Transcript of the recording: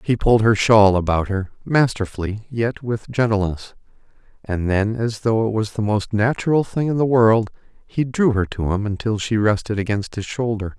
He pulled her shawl about her, masterfully, yet with gentleness. And then, as though it was the most natural thing in the world, he drew her to him until she rested against his shoulder.